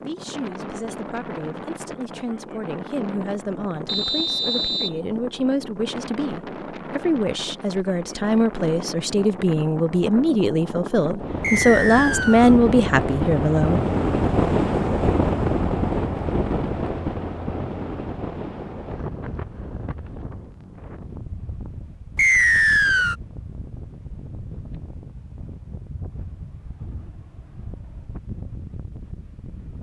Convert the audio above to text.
These shoes possess the property of instantly transporting him who has them on to the place or the period in which he most wishes to be. Every wish, as regards time or place or state of being, will be immediately fulfilled, and so at last man will be happy here below.